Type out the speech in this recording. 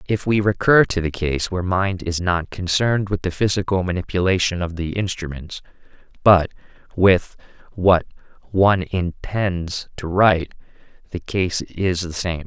If we recur to the case where mind is not concerned with the physical manipulation of the instruments, but with what one intends to write, the case is the same.